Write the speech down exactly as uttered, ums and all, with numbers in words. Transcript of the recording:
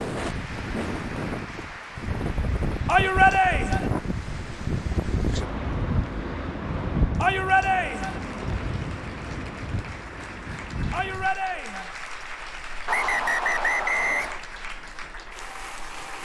Are you ready? Are you ready? Are you ready?